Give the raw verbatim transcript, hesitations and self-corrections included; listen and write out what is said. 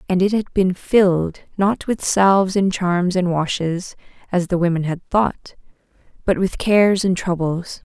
and it had been filled not with salves and charms and washes, as the women had thought, but with cares and troubles.